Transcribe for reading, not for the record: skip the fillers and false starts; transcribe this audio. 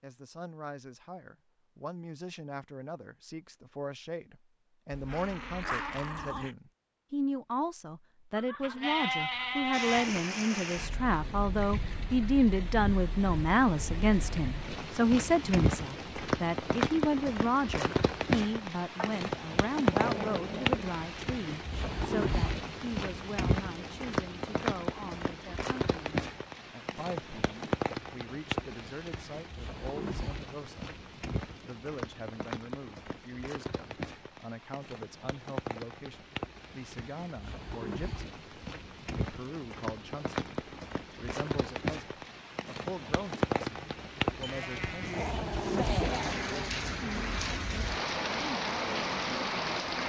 As the sun rises higher, one musician after another seeks the forest shade, and the morning concert ends at noon. He knew also that it was Roger who had led him into this trap, although he deemed it done with no malice against him. So he said to himself that if he went with Roger, he but went a roundabout road to the dry tree, so that he was well nigh choosing to go on with their hunting. At 5 p.m. we reached the deserted site of old Santa Rosa, the village having been removed a few years ago on account of its unhealthy location. The Sagana, or gypsy, in Peru called chunsu, resembles a pheasant. A full-grown specimen will measure 28 inches.